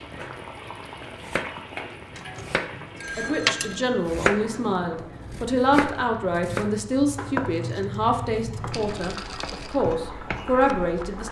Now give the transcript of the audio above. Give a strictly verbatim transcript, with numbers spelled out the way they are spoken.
At which the General only smiled, but he laughed outright when the still stupid and half-dazed porter, of course, corroborated the